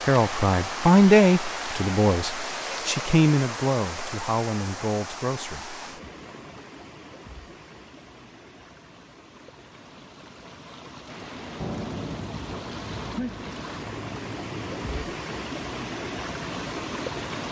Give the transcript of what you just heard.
Carol cried, "Fine day," to the boys. She came in a glow to Howland and Gould's grocery.